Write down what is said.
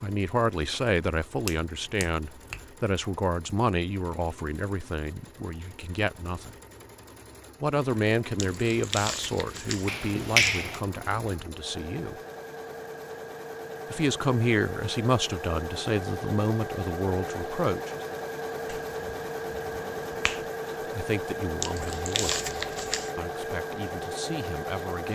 I need hardly say that I fully understand that as regards money, you are offering everything where you can get nothing. What other man can there be of that sort who would be likely to come to Allington to see you? If he has come here, as he must have done, to say that the moment of the world's reproach, I think that you will owe him more. I expect even to see him ever again.